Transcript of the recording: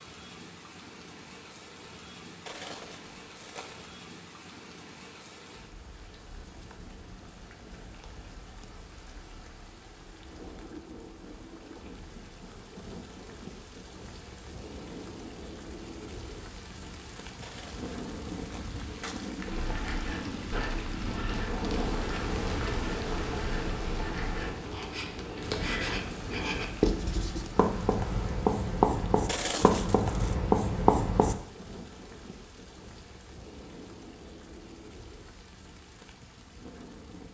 (no speech)